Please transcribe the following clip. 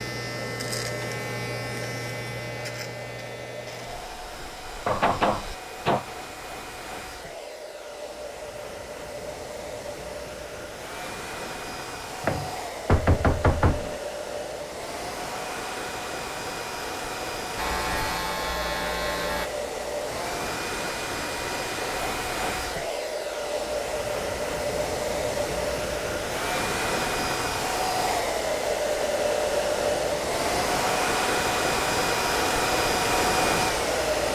(no speech)